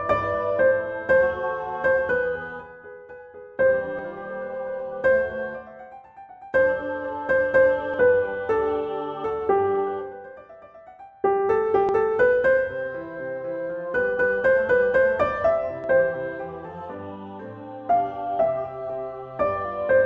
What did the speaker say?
(no speech)